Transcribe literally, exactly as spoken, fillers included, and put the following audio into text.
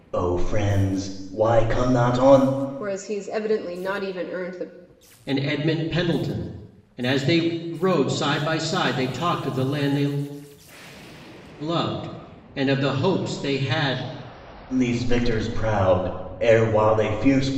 Oh, friends, why come not on? Whereas he's evidently not even earned the... And Edmund Pendleton. And as they rode side by side, they talked of the land they loved, and of the hopes they had. These victors proud, ere while they fierce